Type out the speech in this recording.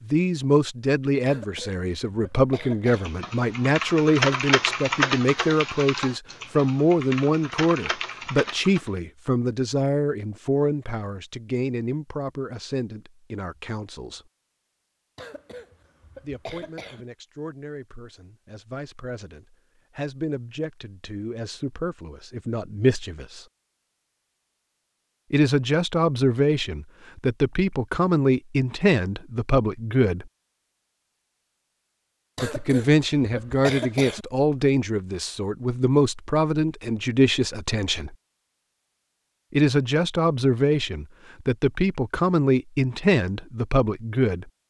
These most deadly adversaries of Republican government might naturally have been expected to make their approaches from more than one quarter, but chiefly from the desire in foreign powers to gain an improper ascendant in our councils. The appointment of an extraordinary person as vice president has been objected to as superfluous, if not mischievous. It is a just observation that the people commonly intend the public good, but the convention have guarded against all danger of this sort with the most provident and judicious attention. It is a just observation that the people commonly intend the public good,